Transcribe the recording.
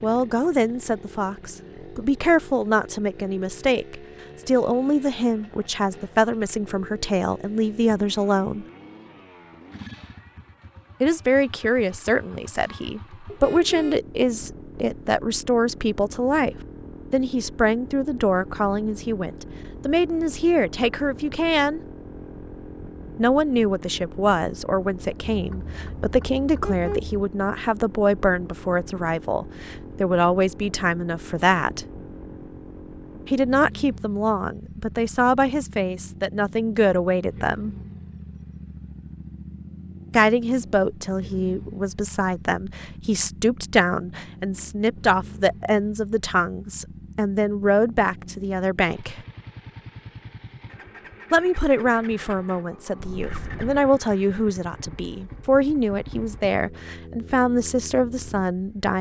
"Well, go then," said the Fox, "but be careful not to make any mistake. Steal only the hen which has the feather missing from her tail, and leave the others alone." "It is very curious, certainly," said he, "but which end is it that restores people to life?" Then he sprang through the door, calling as he went, "The maiden is here! Take her if you can!" No one knew what the ship was, or whence it came, but the King declared that he would not have the boy burned before its arrival. There would always be time enough for that. He did not keep them long, but they saw by his face that nothing good awaited them. Guiding his boat till he was beside them, he stooped down and snipped off the ends of the tongues, and then rowed back to the other bank. "Let me put it round me for a moment," said the youth, "and then I will tell you whose it ought to be." For he knew it, he was there, and found the sister of the Sun dying